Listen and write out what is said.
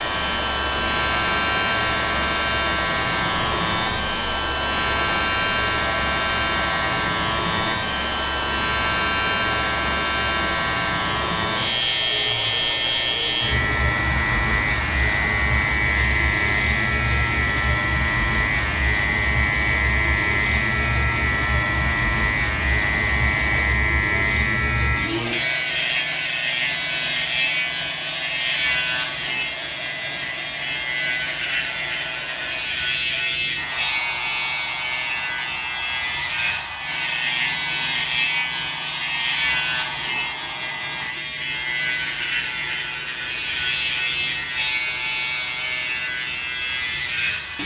(no speech)